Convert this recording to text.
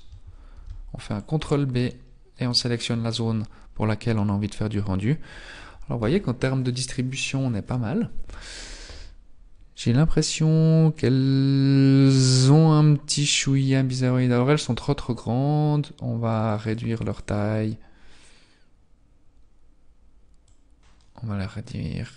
On fait un CTRL B et on sélectionne la zone pour laquelle on a envie de faire du rendu. Alors vous voyez qu'en termes de distribution, on est pas mal. J'ai l'impression qu'elles ont un petit chouïa bizarroïde. Alors elles sont trop grandes. On va réduire leur taille. On va la réduire